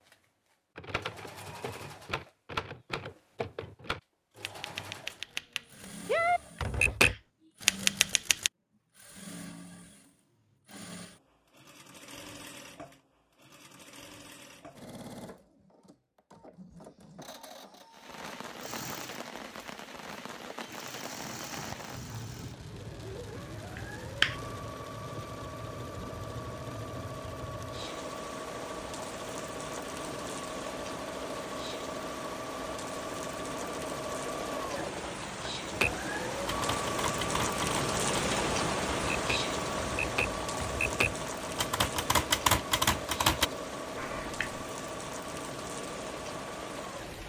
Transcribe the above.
(no speech)